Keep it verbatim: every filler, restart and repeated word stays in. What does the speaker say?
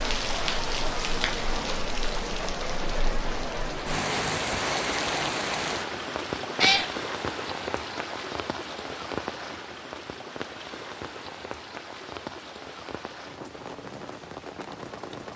(no speech)